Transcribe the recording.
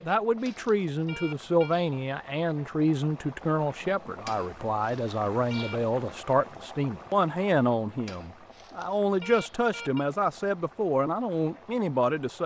"That would be treason to the Sylvania, and treason to Colonel Shepard," I replied, as I rang the bell to start the steamer. "One hand on him. I only just touched him, as I said before, and I don't want anybody to say